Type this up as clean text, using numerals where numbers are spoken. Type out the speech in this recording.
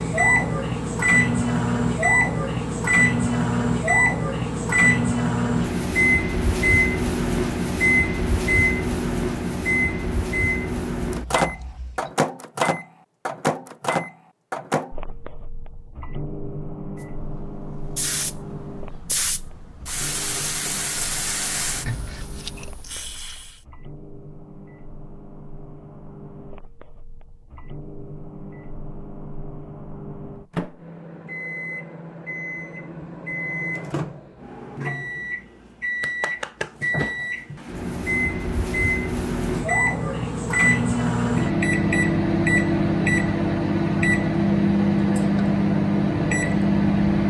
(no speech)